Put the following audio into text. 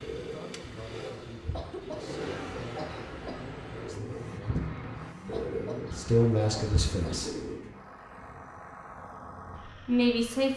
Still mask of his face. Maybe safe